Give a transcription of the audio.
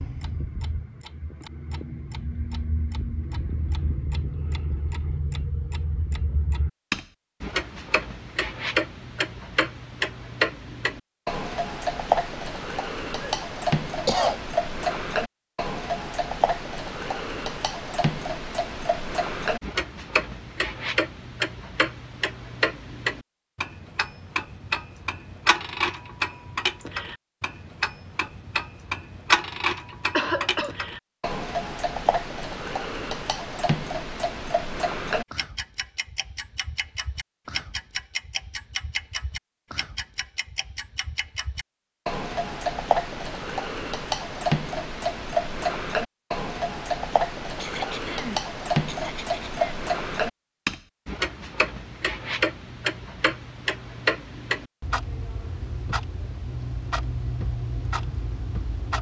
(no speech)